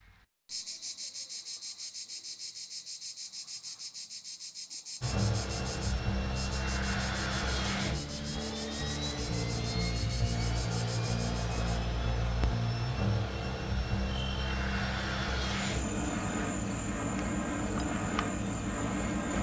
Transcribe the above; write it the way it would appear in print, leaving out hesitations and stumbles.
(no speech)